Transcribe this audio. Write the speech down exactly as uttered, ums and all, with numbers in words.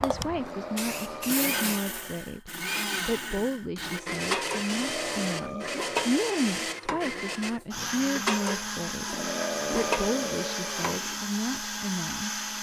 His wife was not afeard nor afraid, but boldly she said, "For not anyone." His wife was not afeard nor afraid, but boldly she said, "For not a man."